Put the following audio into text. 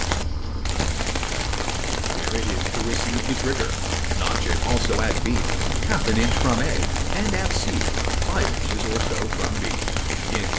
There it is to receive the trigger. Notch it also at B, half an inch from A, and at C, 5 inches or so from B.